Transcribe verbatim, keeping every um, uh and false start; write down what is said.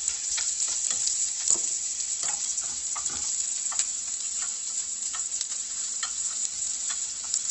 (no speech)